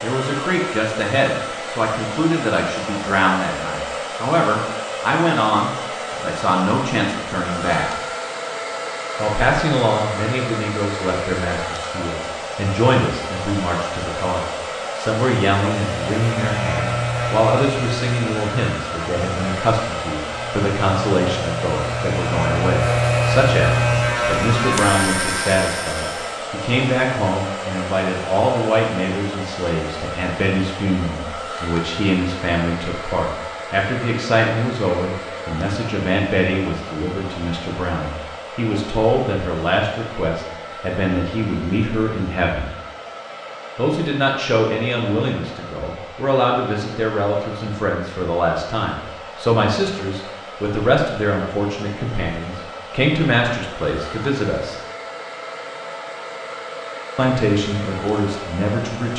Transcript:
There was a creek just ahead, so I concluded that I should be drowned that night. However, I went on as I saw no chance of turning back. While passing along, many of the Negroes left their masters' fields and joined us as we marched to the car. Some were yelling and wringing their hands, while others were singing little hymns that they had been accustomed to for the consolation of those that were going away, such as that Mr. Brown was dissatisfied. He came back home and invited all the white neighbors and slaves to Aunt Betty's funeral, in which he and his family took part. After the excitement was over, the message of Aunt Betty was delivered to Mr. Brown. He was told that her last request had been that he would meet her in heaven. Those who did not show any unwillingness to go were allowed to visit their relatives and friends for the last time. So my sisters, with the rest of their unfortunate companions, came to Master's place to visit us. Plantation with orders never to return.